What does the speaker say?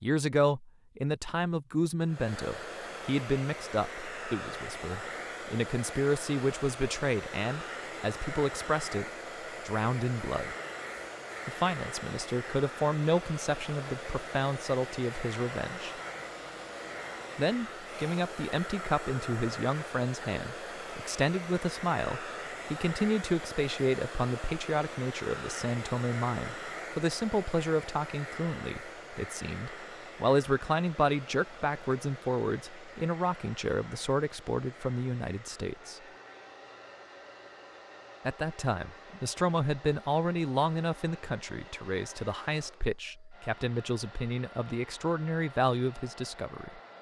Years ago, in the time of Guzman Bento, he had been mixed up, it was whispered, in a conspiracy which was betrayed and, as people expressed it, drowned in blood. The finance minister could have formed no conception of the profound subtlety of his revenge. Then, giving up the empty cup into his young friend's hand, extended with a smile, he continued to expatiate upon the patriotic nature of the San Tome mine, for the simple pleasure of talking fluently, it seemed, while his reclining body jerked backwards and forwards in a rocking chair of the sort exported from the United States. At that time, Nostromo had been already long enough in the country to raise to the highest pitch Captain Mitchell's opinion of the extraordinary value of his discovery.